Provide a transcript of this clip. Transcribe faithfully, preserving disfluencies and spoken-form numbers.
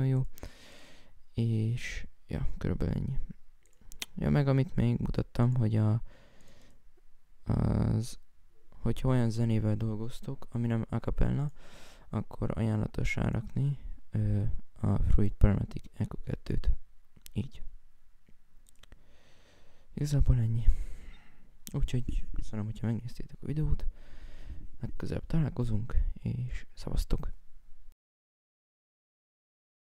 jó. És ja, körülbelül ennyi. Ja, meg amit még mutattam, hogy a az, hogyha olyan zenével dolgoztok, ami nem a cappella, akkor ajánlatos rárakni ö, a Fruit Pragmatic Echo kettőt. Így. Igazából ennyi. Úgyhogy köszönöm, hogyha megnéztétek a videót. Legközelebb találkozunk, és szevasztok!